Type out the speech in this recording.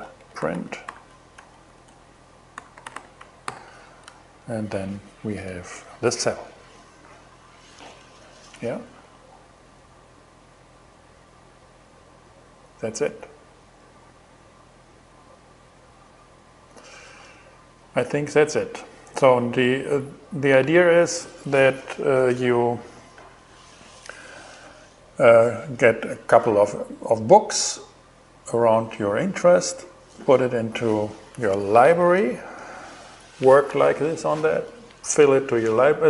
print, and then we have the cell. Yeah, that's it. I think that's it. So the idea is that you get a couple of books around your interest, put it into your library, work like this on that, fill it to your library.